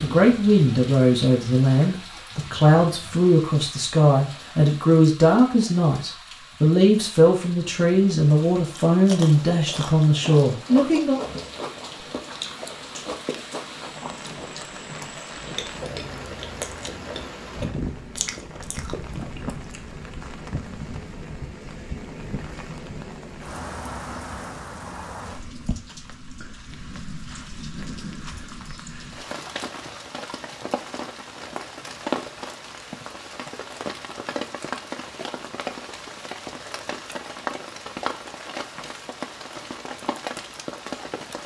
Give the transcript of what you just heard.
A great wind arose over the land, the clouds flew across the sky, and it grew as dark as night. The leaves fell from the trees, and the water foamed and dashed upon the shore. Looking up,